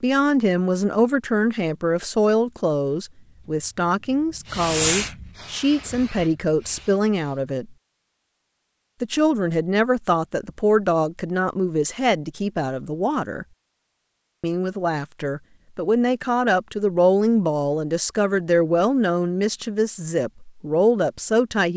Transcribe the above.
Beyond him was an overturned hamper of soiled clothes, with stockings, collars, sheets and petticoats spilling out of it. The children had never thought that the poor dog could not move his head to keep out of the water. With laughter, but when they caught up to the rolling ball and discovered their well-known mischievous Zip rolled up so tight